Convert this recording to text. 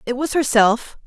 It was herself.